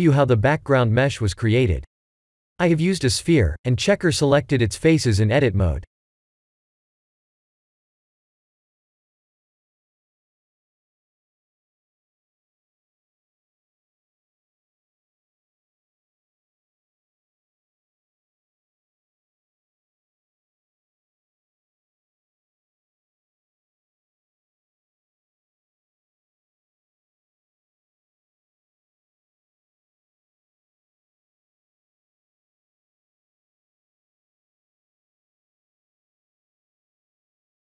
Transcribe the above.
you how the background mesh was created. I have used a sphere, and Checker selected its faces in edit mode.